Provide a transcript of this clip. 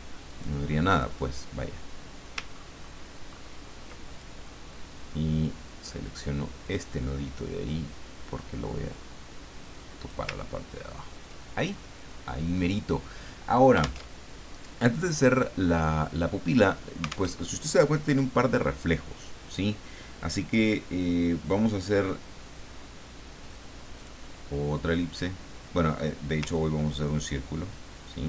no diría nada, pues vaya. Y selecciono este nodito de ahí porque lo voy a topar a la parte de abajo. Ahí merito. Ahora, antes de hacer la pupila, pues si usted se da cuenta tiene un par de reflejos, ¿sí? Así que vamos a hacer otra elipse. Bueno, de hecho hoy vamos a hacer un círculo, ¿sí?